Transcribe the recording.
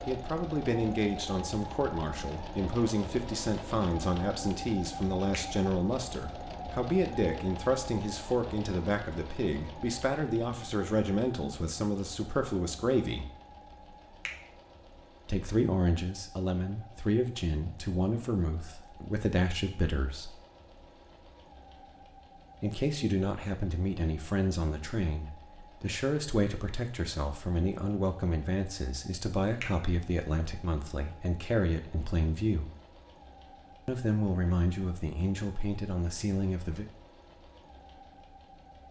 He had probably been engaged on some court-martial, imposing 50-cent fines on absentees from the last general muster. Howbeit Dick, in thrusting his fork into the back of the pig, bespattered the officer's regimentals with some of the superfluous gravy. Take 3 oranges, a lemon, 3 of gin to 1 of vermouth, with a dash of bitters. In case you do not happen to meet any friends on the train, the surest way to protect yourself from any unwelcome advances is to buy a copy of the Atlantic Monthly and carry it in plain view. One of them will remind you of the angel painted on the ceiling of the